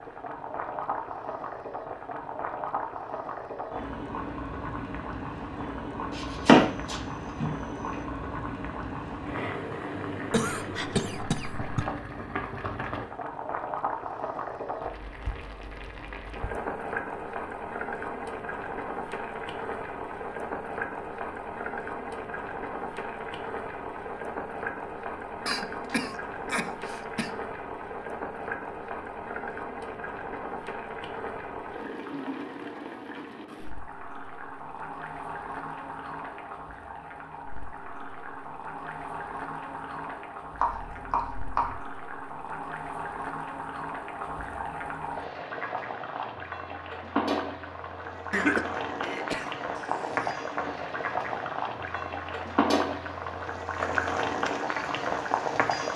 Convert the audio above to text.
(no speech)